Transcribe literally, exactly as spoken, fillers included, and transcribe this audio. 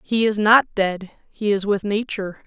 He is not dead. He is with nature.